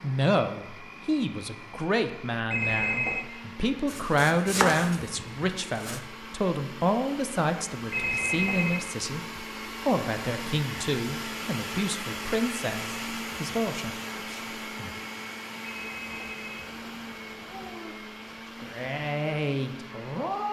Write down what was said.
No, he was a great man now. People crowded around this rich fellow, told him all the sights that were to be seen in their city, all about their king too, and the beautiful princess, his daughter. Great!